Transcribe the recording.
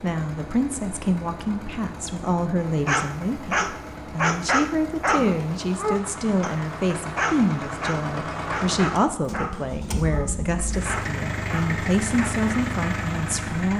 Now the princess came walking past with all her ladies in waiting, and when she heard the tune, she stood still and her face beamed with joy, for she also could play Where's Augustus Dear, and placed themselves in front and then sprang